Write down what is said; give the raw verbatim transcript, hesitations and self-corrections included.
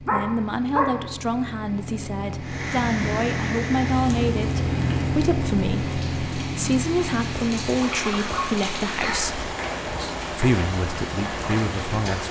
Then the man held out a strong hand as he said, "Dan, boy, I hope my gal made it. Wait up for me." Seizing his hat from the whole tree, he left the house. Fearing lest it leak clear of the fire,